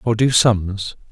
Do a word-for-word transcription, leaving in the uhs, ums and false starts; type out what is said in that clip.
or do sums